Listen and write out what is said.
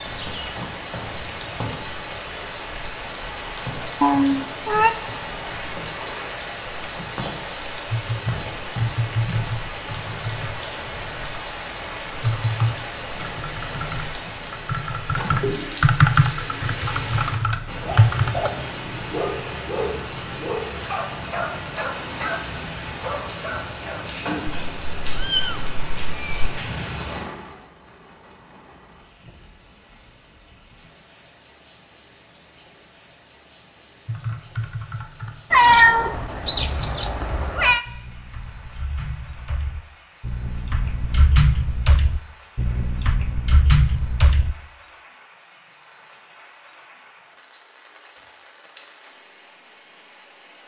(no speech)